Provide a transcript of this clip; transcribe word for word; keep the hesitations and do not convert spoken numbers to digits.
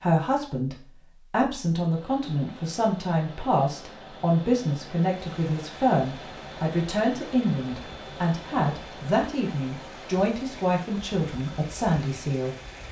Her husband, absent on the Continent for some time past on business connected with his firm, had returned to England, and had that evening joined his wife and children at Sandyseal.